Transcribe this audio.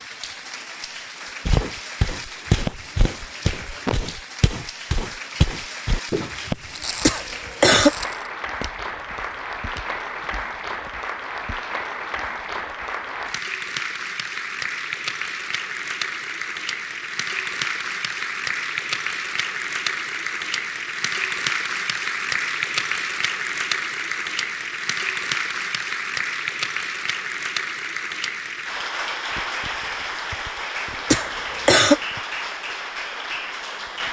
(no speech)